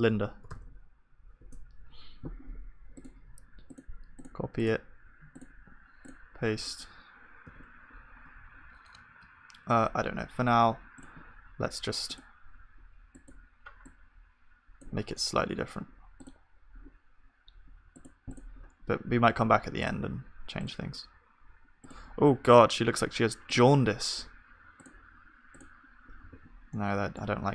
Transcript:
Linda. Copy it. Paste. I don't know. For now, let's just make it slightly different. But we might come back at the end and change things. Oh god, she looks like she has jaundice. No, that I don't like.